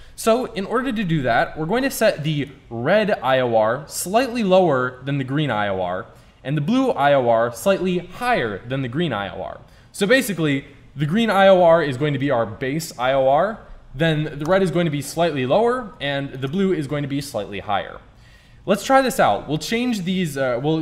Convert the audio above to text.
So in order to do that, we're going to set the red IOR slightly lower than the green IOR, and the blue IOR slightly higher than the green IOR. So basically, the green IOR is going to be our base IOR, then the red is going to be slightly lower, and the blue is going to be slightly higher. Let's try this out. We'll change these, we'll